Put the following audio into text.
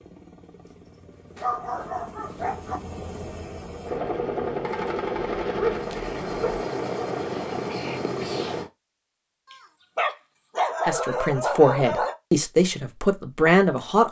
Hester Prynne's forehead. They should have put the brand of a hot